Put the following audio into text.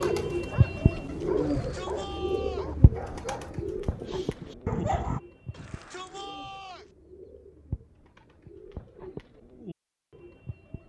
(no speech)